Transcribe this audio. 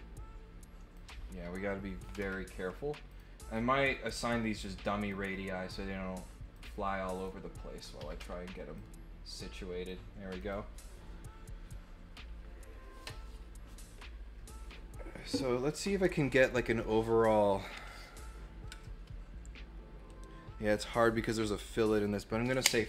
Yeah, we gotta be very careful. I might assign these just dummy radii so they don't fly all over the place while I try and get them situated. There we go. So let's see if I can get like an overall... Yeah, it's hard because there's a fillet in this, but I'm gonna say